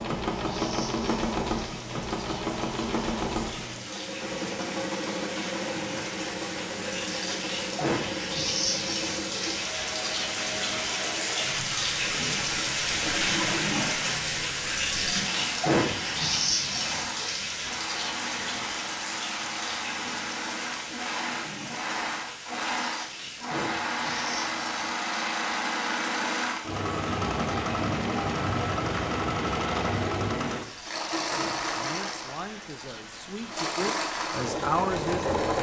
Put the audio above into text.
Sweet to it as ours is